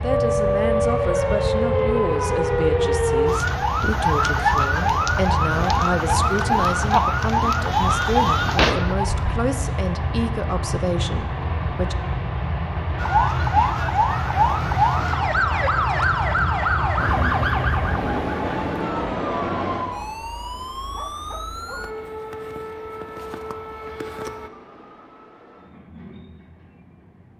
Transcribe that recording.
That is a man's office, but not yours, as Beatrice says, retorted Flora, and now I was scrutinizing the conduct of Miss Vernon with the most close and eager observation, which